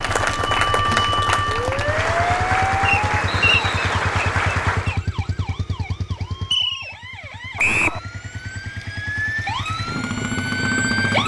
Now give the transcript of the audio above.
(no speech)